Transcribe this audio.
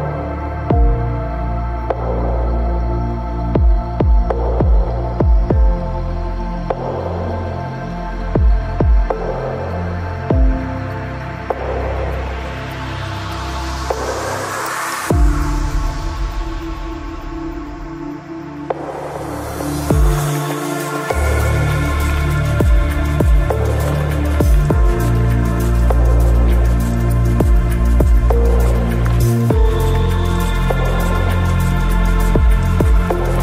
(no speech)